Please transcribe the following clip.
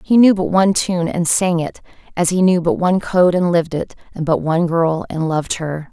He knew but one tune and sang it, as he knew but one code and lived it, and but one girl and loved her.